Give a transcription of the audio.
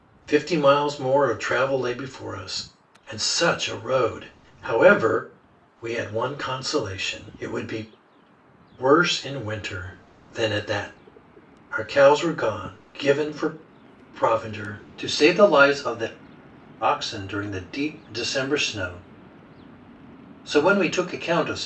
50 miles more of travel lay before us, and such a road! However, we had one consolation. It would be worse in winter than at that. Our cows were gone, given for provender. To save the lives of the oxen during the deep December snow. So when we took account of